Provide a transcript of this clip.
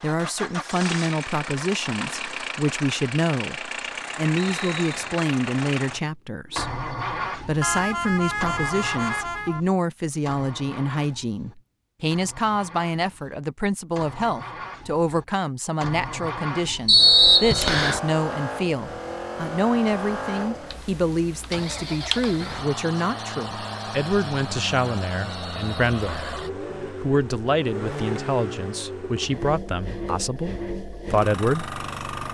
There are certain fundamental propositions which we should know, and these will be explained in later chapters. But aside from these propositions, ignore physiology and hygiene. Pain is caused by an effort of the principle of health to overcome some unnatural condition. This you must know and feel. Not knowing everything, he believes things to be true which are not true. Edward went to Chaloner and Granville, who were delighted with the intelligence which he brought them. Possible? Thought Edward.